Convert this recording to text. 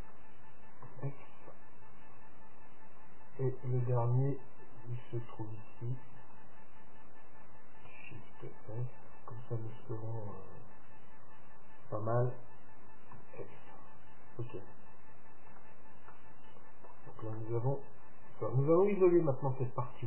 Et le dernier, il se trouve ici. Shift F, comme ça nous serons pas mal. F. Ok. Donc là nous avons isolé maintenant cette partie.